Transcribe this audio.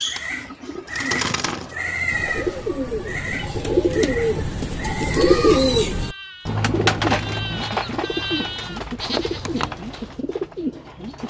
(no speech)